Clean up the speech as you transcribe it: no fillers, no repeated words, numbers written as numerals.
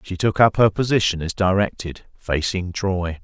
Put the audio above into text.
She took up her position as directed, facing Troy.